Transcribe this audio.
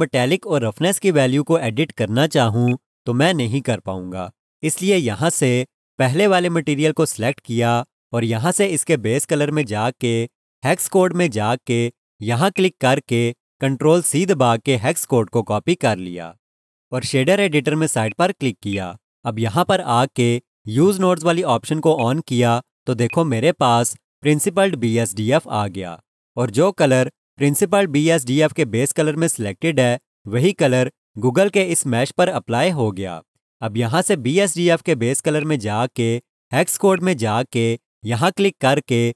पटैलिक और रफनेस की वैल्यू को एडिट करना चाहूँ तो मैं नहीं कर पाऊँगा। इसलिए यहाँ से पहले वाले मटेरियल को सिलेक्ट किया और यहाँ से इसके बेस कलर में जाके हेक्स कोड में जाके यहाँ क्लिक करके Ctrl+C दबा के हेक्स कोड को कॉपी कर लिया और शेडर एडिटर में साइड पर क्लिक किया। अब यहाँ पर आके यूज़ नोड्स वाली ऑप्शन को ऑन किया तो देखो मेरे पास प्रिंसिपल्ड BSDF आ गया और जो कलर प्रिंसिपल्ड BSDF के बेस कलर में सिलेक्टेड है वही कलर गूगल के इस मैश पर अप्लाई हो गया। अब यहाँ से BSDF के बेस कलर में जाके हेक्स कोड में जाके यहाँ क्लिक करके